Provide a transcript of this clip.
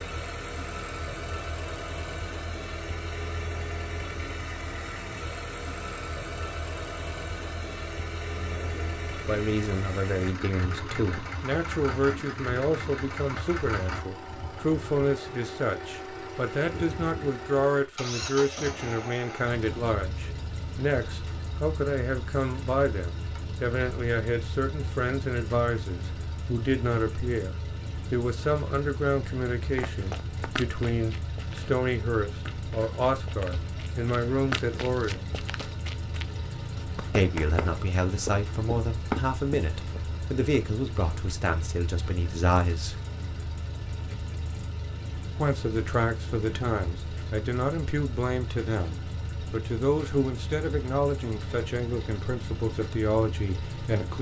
by reason of a very different tool. Natural virtues may also become supernatural. Truthfulness is such, but that does not withdraw it from the jurisdiction of mankind at large. Next, how could I have come by them? Evidently I had certain friends and advisors who did not appear. There was some underground communication between Stonyhurst or Osgard and my rooms at Oriel. Gabriel had not beheld the sight for more than half a minute when the vehicle was brought to a standstill just beneath his eyes. Consequence of the tracks for the times, I do not impute blame to them, but to those who, instead of acknowledging such Anglican principles of theology and